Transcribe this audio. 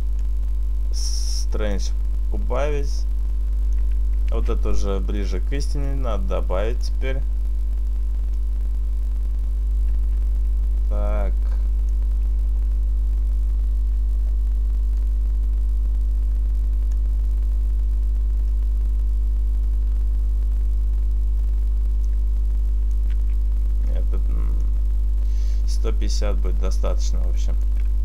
Strange убавить. Вот это уже ближе к истине. Надо добавить теперь. Так. Этот 150 будет достаточно, в общем.